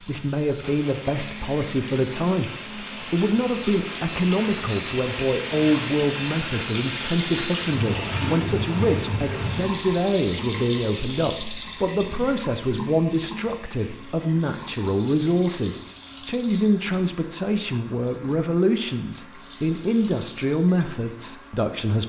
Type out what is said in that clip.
This may have been the best policy for the time. It would not have been economical to employ old-world methods of intensive husbandry when such rich, extensive areas were being opened up, but the process was one destructive of natural resources. Changes in transportation were revolutions in industrial methods. Production has